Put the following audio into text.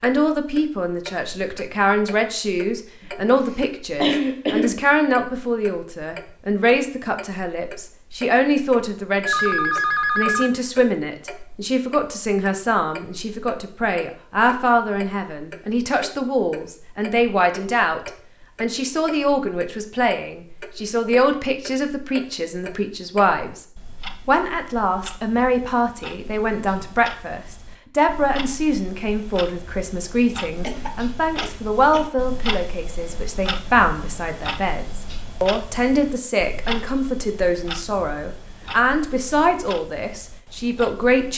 And all the people in the church looked at Karen's red shoes and all the pictures, and as Karen knelt before the altar and raised the cup to her lips, she only thought of the red shoes, and they seemed to swim in it, and she forgot to sing her psalm, and she forgot to pray, "Our Father in heaven," and he touched the walls, and they widened out, and she saw the organ which was playing, she saw the old pictures of the preachers and the preachers' wives. When at last, a merry party, they went down to breakfast, Deborah and Susan came forward with Christmas greetings and thanks for the well-filled pillowcases which they had found beside their beds, or tended the sick and comforted those in sorrow, and besides all this, she built great